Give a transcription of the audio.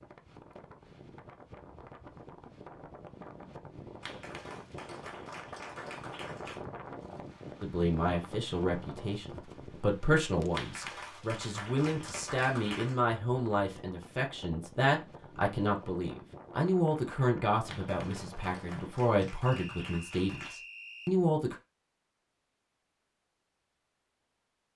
My official reputation, but personal ones. Wretches willing to stab me in my home life and affections, that I cannot believe. I knew all the current gossip about Mrs. Packard before I had parted with Miss Davies. I knew all the